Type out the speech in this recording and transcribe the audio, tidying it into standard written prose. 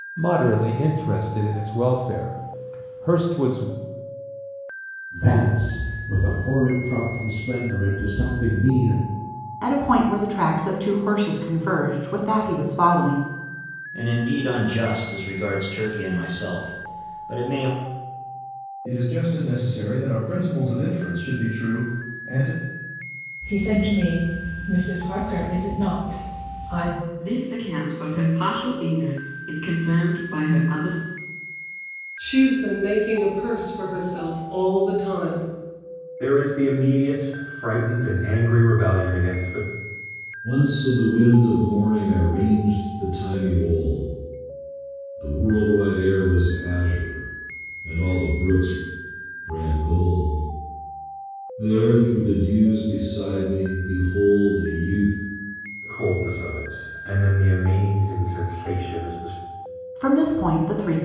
moderately interested in its welfare. Hurstwood's vance with a horrid drop from splendor into something mean. At a point where the tracks of two horses converged with that he was following. And indeed unjust as regards Turkey and myself, but it may... It is just as necessary that our principles of inference should be true as it... He said to me, Mrs. Harker, is it not? This account of her partial ignorance is confirmed by her other... She's been making a purse for herself all the time. There is the immediate, frightened, and angry rebellion against the... Once in the wind of morning I ranged the thymy wold. The worldwide air was azure, and all the brooks ran gold. There through the dews beside me, behold a youth. The coldness of it, and then the amazing sensation as the... From this point, the three